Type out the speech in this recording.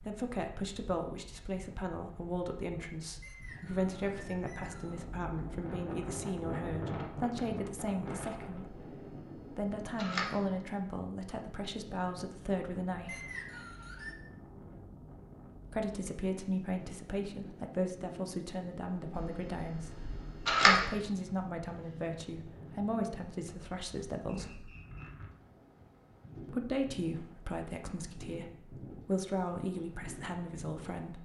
Then Fouquet pushed a bolt which displaced a panel and walled up the entrance, and prevented everything that passed in this apartment from being either seen or heard. Planchet did the same with the second. Then D'Artagnan, all in a tremble, let out the precious bowels of the third with a knife. Creditors appeared to me by anticipation, like those devils who turn the damned upon the gridirons. Since patience is not my dominant virtue, I am always tempted to thrash those devils. Good day to you, replied the ex-musketeer, whilst Raoul eagerly pressed the hand of his old friend.